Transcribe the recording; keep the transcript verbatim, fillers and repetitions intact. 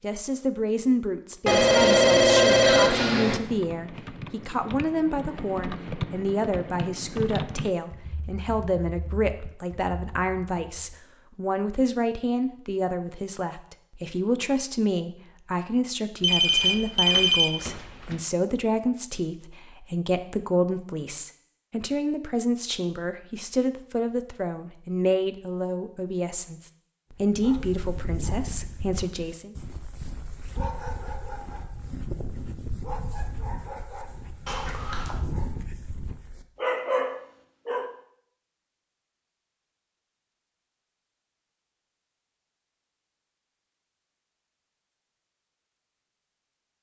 Just as the brazen brutes fancied themselves sure of tossing him into the air, he caught one of them by the horn and the other by his screwed-up tail, and held them in a grip like that of an iron vice, one with his right hand, the other with his left. "If you will trust to me, I can instruct you how to tame the fiery bulls, and sow the dragon's teeth, and get the golden fleece." Entering the presence chamber, he stood at the foot of the throne, and made a low obeisance. "Indeed, beautiful princess," answered Jason.